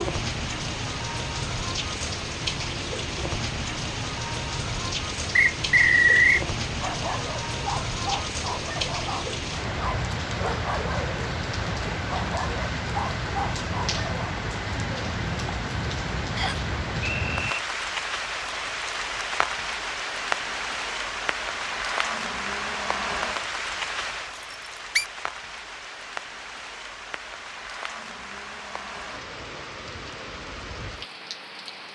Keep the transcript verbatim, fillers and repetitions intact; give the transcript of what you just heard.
(no speech)